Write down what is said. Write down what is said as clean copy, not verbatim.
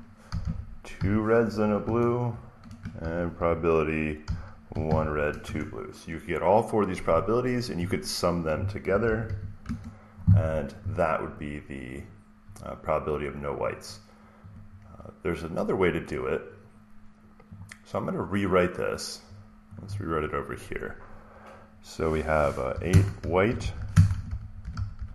2 reds and a blue, and probability 1 red, 2 blues. You could get all 4 of these probabilities and you could sum them together, and that would be the probability of no whites. There's another way to do it. So I'm going to rewrite this. Let's rewrite it over here. So we have 8 white,